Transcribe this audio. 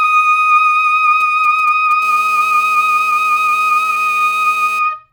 (no speech)